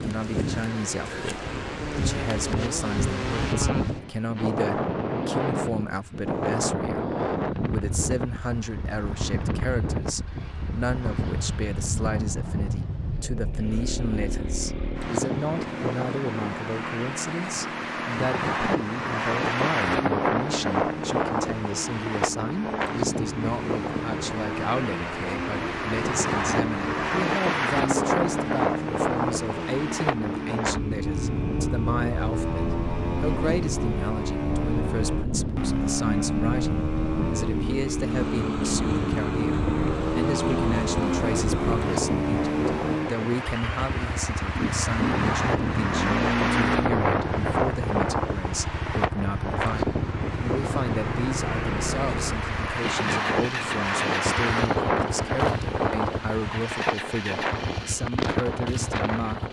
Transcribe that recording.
cannot be the Chinese alphabet, which has more signs than words. It cannot be the cuneiform alphabet of Assyria, with its 700 arrow-shaped characters, none of which bear the slightest affinity to the Phoenician letters. Is it not another remarkable coincidence that the P in both Maya and Phoenician should contain the singular sign? This does not look much like our letter K, but let us examine it. We have thus traced back the forms of 18 of the ancient letters to the Maya alphabet. How great is the analogy between the first principles of the science of writing, as it appears to have been pursued in Chaldea, and as we can actually trace its progress in Egypt, that we can hardly hesitate to assign the original invention to the period before the Hamitic race broken up in fire. And we find that these are themselves simplifications of older forms of a still more complex character and hieroglyphical figure, some characteristic mark